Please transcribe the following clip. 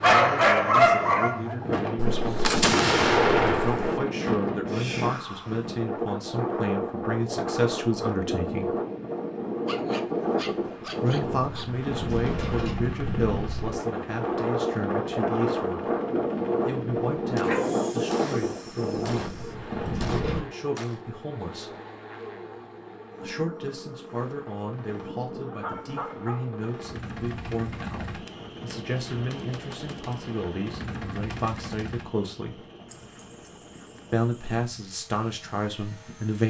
As the world leader had many responsibilities, and felt quite sure that running Fox was meditating upon some plan for bringing success to his undertaking. Running Fox made his way toward a ridge of hills less than a half-day's journey to the eastward. They would be wiped out, destroyed from the wind, and the women and children would be homeless. A short distance farther on, they were halted by the deep, ringing notes of the big horned owl. It suggested many interesting possibilities, and Running Fox studied it closely. Found it past his astonished tribesmen, and in vain.